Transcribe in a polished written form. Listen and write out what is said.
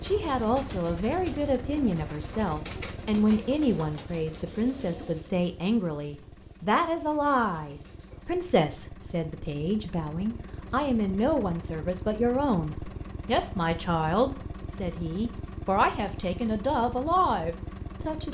She had also a very good opinion of herself, and when anyone praised the princess would say angrily, "That is a lie." "Princess," said the page, bowing, "I am in no one's service but your own." "Yes, my child," said he, "for I have taken a dove alive." Such a